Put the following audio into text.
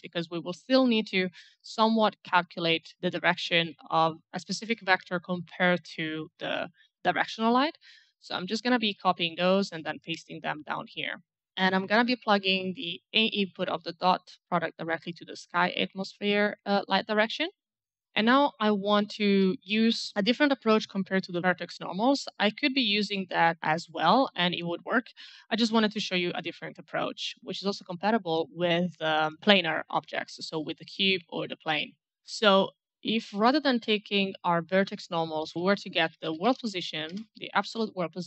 because we will still need to somewhat calculate the direction of a specific vector compared to the directional line. So I'm just going to be copying those and then pasting them down here. And I'm going to be plugging the A input of the dot product directly to the sky atmosphere light direction. And now I want to use a different approach compared to the vertex normals. I could be using that as well, and it would work. I just wanted to show you a different approach, which is also compatible with planar objects, so with the cube or the plane. So if rather than taking our vertex normals, we were to get the world position, the absolute world position,